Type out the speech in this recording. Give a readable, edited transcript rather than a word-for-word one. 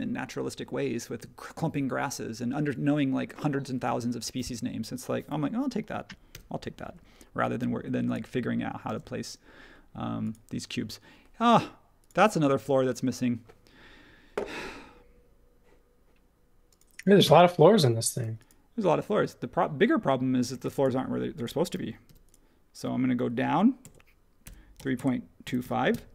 in naturalistic ways with clumping grasses and knowing like hundreds and thousands of species names. It's like, I'm like, oh, I'll take that, rather than like figuring out how to place these cubes. Ah, that's another floor that's missing. Yeah, there's a lot of floors in this thing. There's a lot of floors. The bigger problem is that the floors aren't where they're supposed to be. So I'm going to go down 3.25,